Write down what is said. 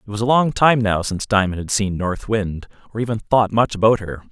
It was a long time now since Diamond had seen North Wind, or even thought much about her.